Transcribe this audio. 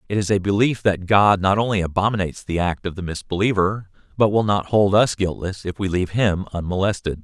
It is a belief that God not only abominates the act of the misbeliever, but will not hold us guiltless if we leave him unmolested.